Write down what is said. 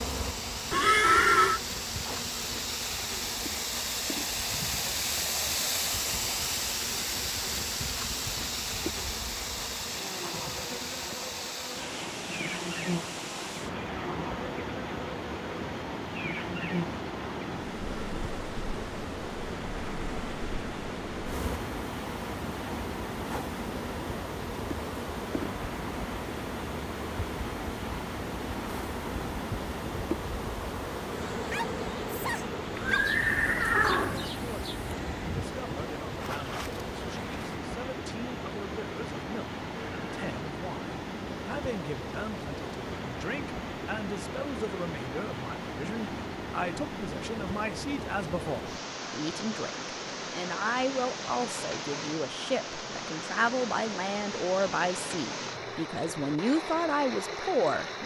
I took possession of my seat as before. Eat and drink, and I will also give you a ship that can travel by land or by sea, because when you thought I was poor,